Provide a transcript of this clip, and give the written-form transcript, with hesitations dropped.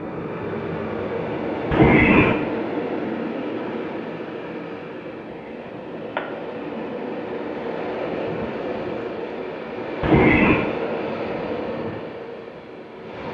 (no speech)